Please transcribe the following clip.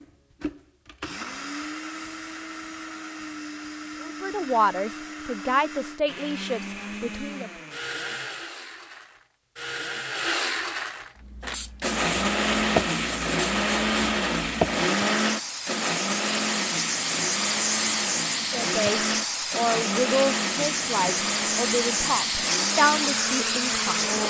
over the waters to guide the stately ships between the base or wiggle his flight over the top, down the steep incline.